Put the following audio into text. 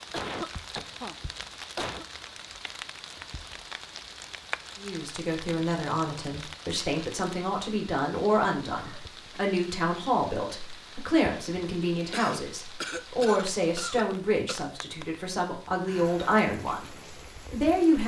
Used to go through another Oniton, which think that something ought to be done or undone. A new town hall built, a clearance of inconvenient houses, or say a stone bridge substituted for some ugly old iron one. There you have